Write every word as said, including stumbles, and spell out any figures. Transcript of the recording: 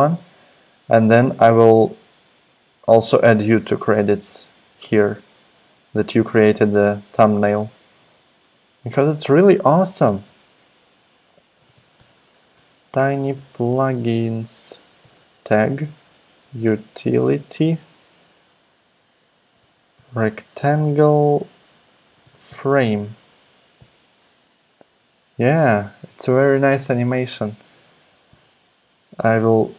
one, and then I will also add you to credits here that you created the thumbnail, because it's really awesome. Tiny plugins tag utility rectangle frame. Yeah, it's a very nice animation. I will